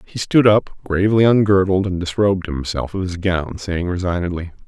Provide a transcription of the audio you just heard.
He stood up, gravely ungirdled, and disrobed himself of his gown, saying resignedly,